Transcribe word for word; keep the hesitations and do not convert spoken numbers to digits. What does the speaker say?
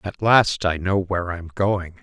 At last I know where I'm going.